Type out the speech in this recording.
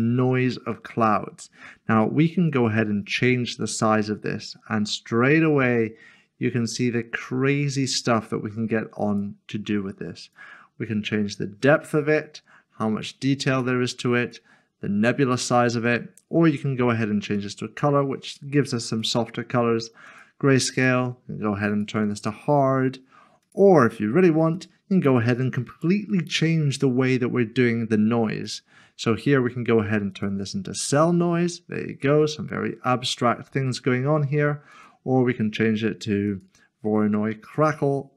noise of clouds. Now we can go ahead and change the size of this, and straight away you can see the crazy stuff that we can get on to do with this. We can change the depth of it, how much detail there is to it, the nebula size of it, or you can go ahead and change this to a color, which gives us some softer colors. Grayscale, you can go ahead and turn this to hard, or if you really want, you can go ahead and completely change the way that we're doing the noise. So here we can go ahead and turn this into cell noise. There you go, some very abstract things going on here. Or we can change it to Voronoi crackle